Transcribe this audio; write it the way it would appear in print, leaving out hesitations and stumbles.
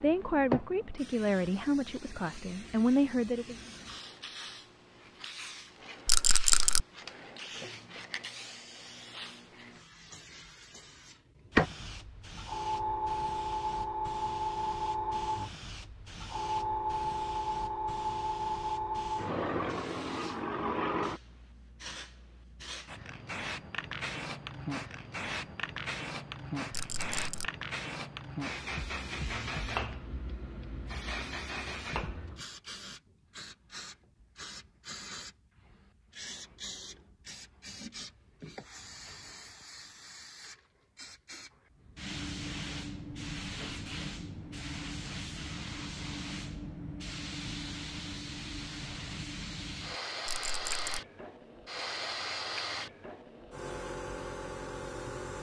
They inquired with great particularity how much it was costing, and when they heard that it was...